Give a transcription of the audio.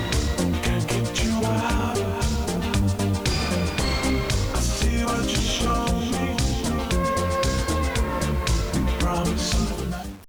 (no speech)